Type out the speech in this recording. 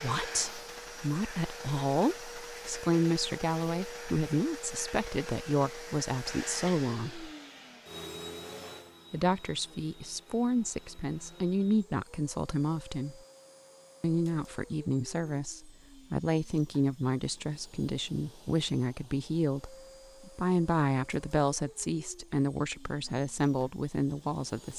"What? Not at all?" exclaimed Mr. Galloway, who had not suspected that York was absent so long. "The doctor's fee is 4 and 6pence, and you need not consult him often. Going out for evening service, I lay thinking of my distressed condition, wishing I could be healed. By and by, after the bells had ceased, and the worshippers had assembled within the walls of the